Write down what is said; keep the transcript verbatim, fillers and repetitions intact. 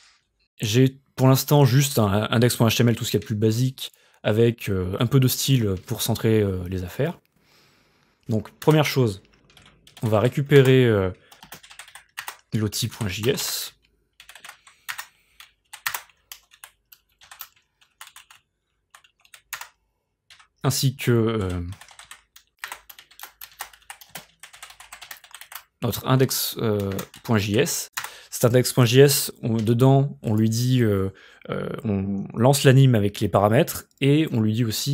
J'ai pour l'instant juste un index.html, tout ce qu'il y a de plus basique, avec euh, un peu de style pour centrer euh, les affaires. Donc première chose, on va récupérer euh, loti.js. Ainsi que euh, notre index.js. Euh, Cet index.js, dedans, on lui dit, euh, euh, on lance l'anime avec les paramètres, et on lui dit aussi